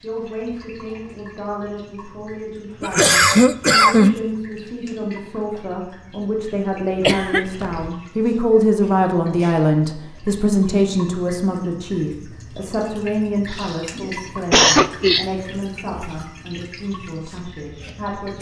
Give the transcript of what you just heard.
Don't wait to take what garland and foliage and flowers. The were seated on the sofa on which they had laid Marius down. He recalled his arrival on the island, his presentation to a smuggler chief, a subterranean palace full of splendor, an excellent supper, and a spoonful of champagne.